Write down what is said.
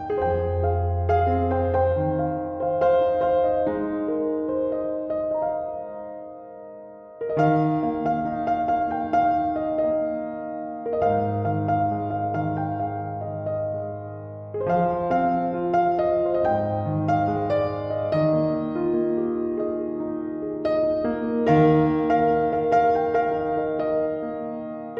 (no speech)